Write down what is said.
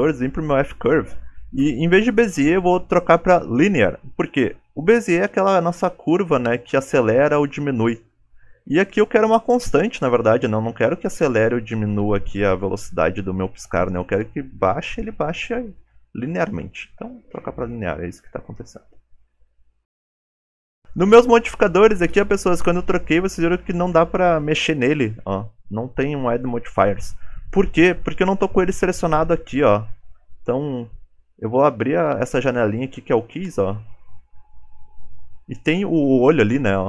por exemplo, meu F-curve. E em vez de Bezier, eu vou trocar para linear. Por quê? O Bezier é aquela nossa curva, né, que acelera ou diminui. E aqui eu quero uma constante, na verdade, né? Eu não quero que acelere ou diminua aqui a velocidade do meu piscar, né? Eu quero que ele baixe linearmente. Então, trocar para linear, é isso que está acontecendo. Nos meus modificadores aqui, pessoas, quando eu troquei, vocês viram que não dá para mexer nele, ó. Não tem um Add Modifiers. Por quê? Porque eu não estou com ele selecionado aqui, ó. Então, eu vou abrir essa janelinha aqui que é o Keys, ó. E tem o olho ali, né, ó.